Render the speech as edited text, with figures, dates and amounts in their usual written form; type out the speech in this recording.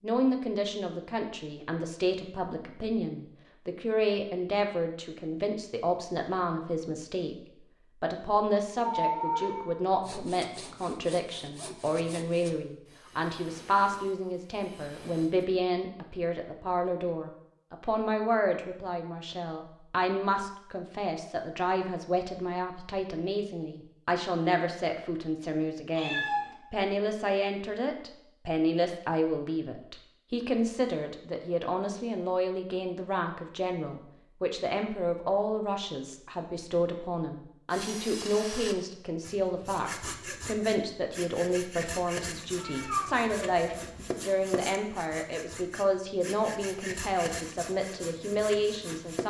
Knowing the condition of the country and the state of public opinion, the curé endeavoured to convince the obstinate man of his mistake, but upon this subject the Duke would not permit contradiction or even raillery, and he was fast losing his temper when Bibiaine appeared at the parlour door. "Upon my word," replied Martial, "I must confess that the drive has whetted my appetite amazingly. I shall never set foot in Sairmeuse again. Penniless I entered it, penniless I will leave it." He considered that he had honestly and loyally gained the rank of general, which the Emperor of all the Russias had bestowed upon him, and he took no pains to conceal the fact, convinced that he had only performed his duty. Sign of life. During the Empire, it was because he had not been compelled to submit to the humiliations of